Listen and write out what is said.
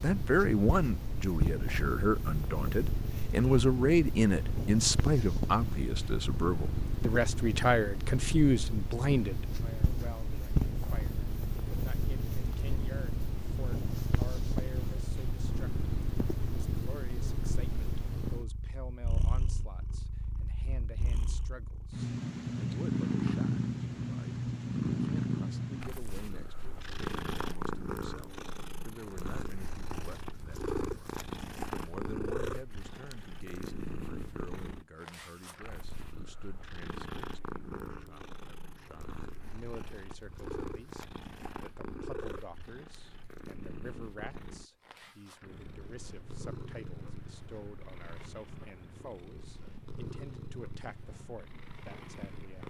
That very one, Juliet assured her, undaunted, and was arrayed in it, in spite of obvious disapproval. The rest retired, confused and blinded by our well-directed fire. Not yet within 10 yards before our fire was so destructive. It was glorious excitement, those pell-mell onslaughts and hand-to-hand struggles. I would like a shot, right? You can't possibly get away next year, most of yourself, for there were not many people left in that room. More than one head was turned to gaze at the pretty girl in the garden party dress, who stood transfixed in her shot after shot. Military circles, at least, with the puddle dockers and the river rats. These were the derisive subtitles bestowed on our South End foes, intended to attack the fort that Saturday afternoon.